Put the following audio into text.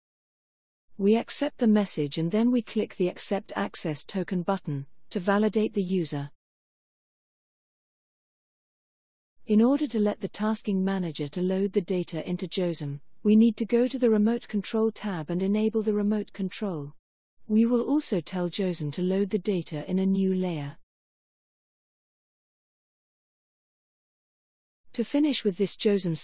We accept the message and then we click the Accept Access Token button to validate the user. In order to let the Tasking Manager to load the data into JOSM, we need to go to the Remote Control tab and enable the remote control. We will also tell JOSM to load the data in a new layer. To finish with this JOSM